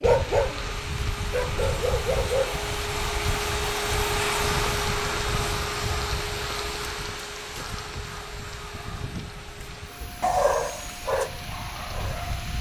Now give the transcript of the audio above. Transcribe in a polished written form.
(no speech)